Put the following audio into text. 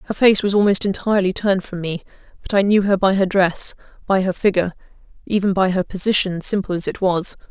Her face was almost entirely turned from me, but I knew her by her dress, by her figure, even by her position, simple as it was.